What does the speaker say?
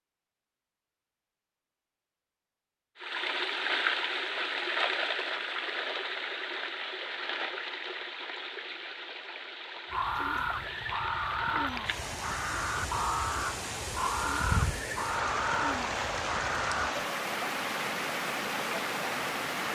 (no speech)